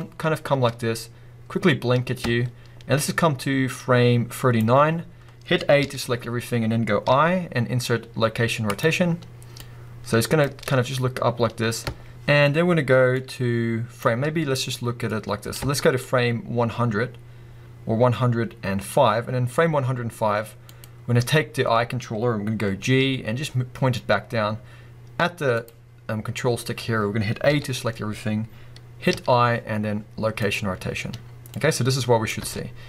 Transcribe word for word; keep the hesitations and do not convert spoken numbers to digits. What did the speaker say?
kind of come like this, quickly blink at you, and this is come to frame thirty-nine. Hit A to select everything and then go I and insert location rotation. So it's gonna kind of just look up like this. And then we're gonna go to frame, maybe let's just look at it like this. So let's go to frame one hundred or one hundred five, and then frame one hundred five, we're gonna take the eye controller, I'm gonna go G and just point it back down. At the um, control stick here, we're gonna hit A to select everything, hit I and then location rotation. Okay, so this is what we should see.